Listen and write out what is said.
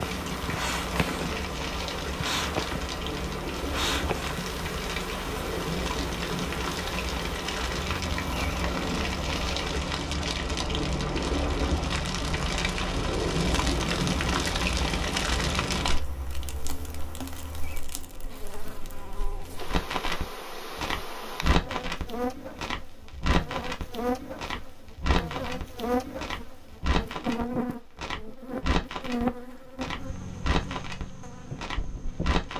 (no speech)